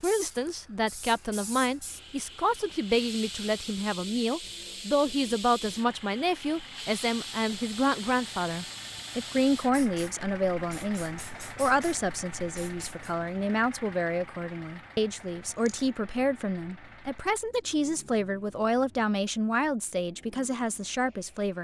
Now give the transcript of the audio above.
For instance, that captain of mine is constantly begging me to let him have a meal, though he is about as much my nephew as I am his grandfather. If green corn leaves, unavailable in England, or other substances are used for coloring, the amounts will vary accordingly. Sage leaves, or tea prepared from them. At present, the cheese is flavored with oil of Dalmatian wild sage because it has the sharpest flavor.